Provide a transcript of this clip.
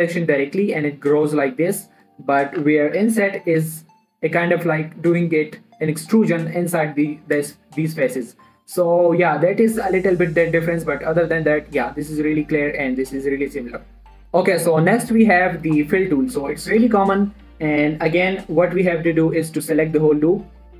directly and it grows like this, but where inset is a kind of like doing it an extrusion inside these faces. So yeah, that is a little bit that difference, but other than that, yeah, this is really clear and this is really similar. Okay, so next we have the fill tool. So it's really common, and again what we have to do is to select the whole loop